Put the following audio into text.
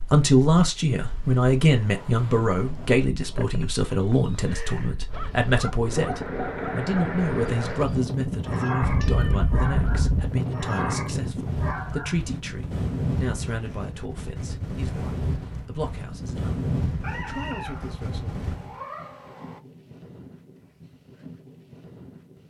Until last year, when I again met young Barreau gaily disporting himself at a lawn tennis tournament at Mattapoisett, I did not know whether his brother's method of removing dynamite with an axe had been entirely successful. The treaty tree, now surrounded by a tall fence, is one. The blockhouse is another. Trials with this vessel.